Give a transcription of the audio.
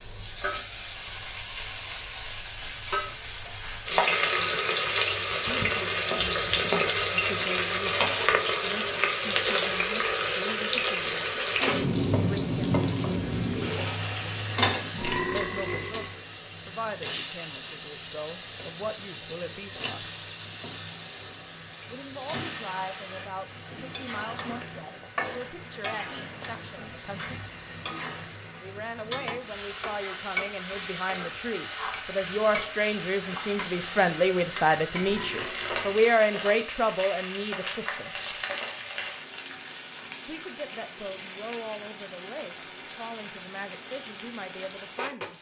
Provided you can make it though, of what use will it be to us? It involves a drive of about 50 miles northwest to a picturesque section of the country. We ran away when we saw you coming and hid behind the trees. But as you are strangers and seem to be friendly, we decided to meet you. For we are in great trouble and need assistance. If we could get that boat and row all over the lake, calling to the magic fishes, we might be able to find them.